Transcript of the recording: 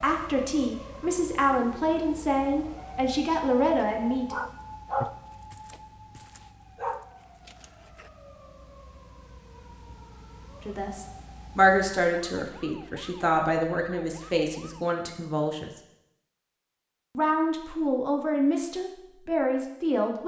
After tea, Mrs. Allan played and sang, and she got Loretta and me to this. Margaret started to her feet, for she thought by the working of his face he was going into convulsions. Round pool over in Mr. Barry's field.